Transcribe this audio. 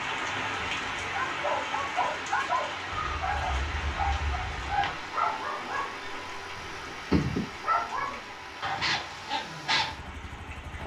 (no speech)